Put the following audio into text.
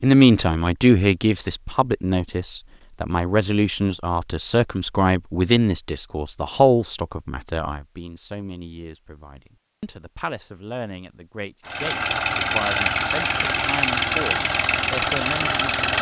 In the meantime, I do here give this public notice that my resolutions are to circumscribe within this discourse the whole stock of matter I have been so many years providing. Enter the Palace of Learning at the Great Gate requires an expensive time and form, therefore many